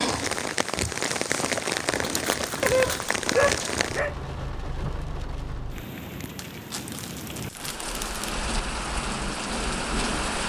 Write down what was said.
(no speech)